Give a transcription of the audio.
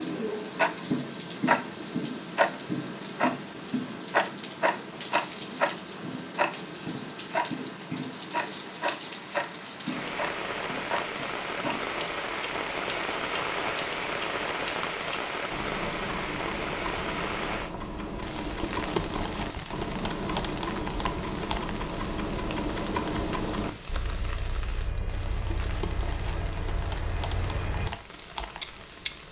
(no speech)